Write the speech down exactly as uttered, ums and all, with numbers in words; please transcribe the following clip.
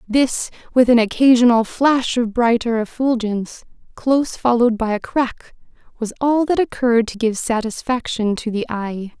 this with an occasional flash of brighter effulgence, close followed by a crack, was all that occurred to give satisfaction to the eye.